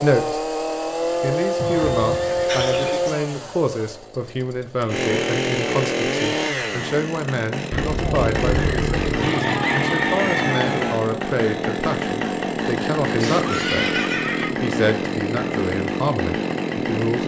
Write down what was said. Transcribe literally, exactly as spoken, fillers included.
Note: in these few remarks I have explained the causes of human infirmity and inconstancy, and shown why men do not abide by reason. In so far as men are a prey to passion, they cannot in that respect be said to be naturally in harmony with the rules